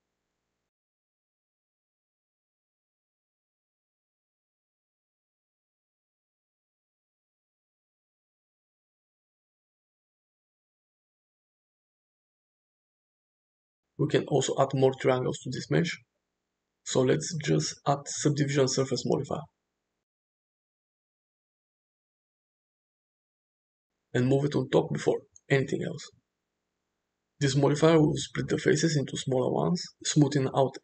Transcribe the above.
We can also add more triangles to this mesh. So let's just add subdivision surface modifier. And move it on top before anything else. This modifier will split the faces into smaller ones, smoothing out